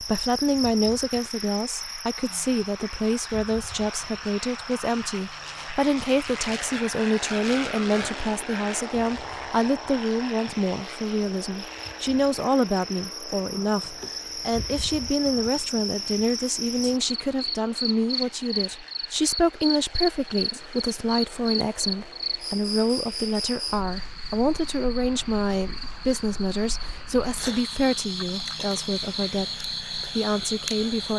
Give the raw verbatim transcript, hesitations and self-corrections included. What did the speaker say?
By flattening my nose against the glass, I could see that the place where those chaps had waited was empty, but in case the taxi was only turning and meant to pass the house again, I lit the room once more for realism. She knows all about me, or enough, and if she'd been in the restaurant at dinner this evening, she could have done for me what you did. She spoke English perfectly, with a slight foreign accent, and a roll of the letter R. I wanted to arrange my business matters so as to be fair to you, Ellsworth of our debt. The answer came before